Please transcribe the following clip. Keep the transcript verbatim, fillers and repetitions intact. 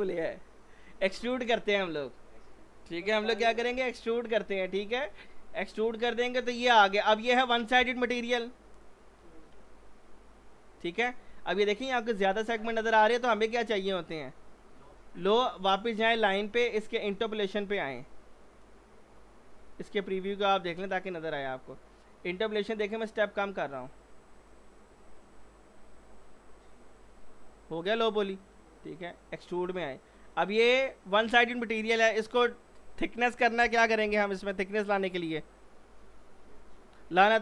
बोले है एक्सट्रूड करते हैं हम लोग, ठीक है। हम लोग क्या करेंगे, एक्सट्रूड करते हैं, ठीक है। एक्सट्रूड कर देंगे तो ये आ गया। अब ये है वन साइडेड मटेरियल, ठीक है। अब ये देखिए आपको ज़्यादा सेगमेंट नज़र आ रहे हैं, तो हमें क्या चाहिए होते हैं, लो वापस जाएं लाइन पे, इसके इंटरपोलेशन पे आएँ। इसके प्रीव्यू को आप देख लें ताकि नज़र आए आपको। इंटरपोलेशन देखें, मैं स्टेप कम कर रहा हूँ, हो गया लो बोली, ठीक है। एक्सट्रूड में आए। अब ये वन साइडेड मटेरियल है, इसको थिकनेस करना है, क्या करेंगे हम इसमें थिकनेस लाने के लिए, लाना